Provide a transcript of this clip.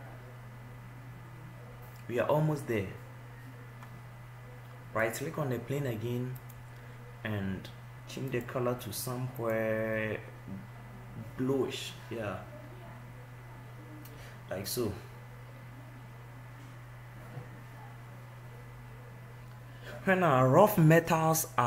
We are almost there. Right click on the plane again and change the color to somewhere bluish, yeah, like so. When our rough metals are